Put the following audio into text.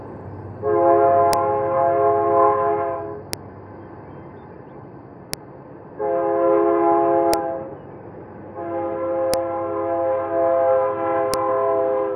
(no speech)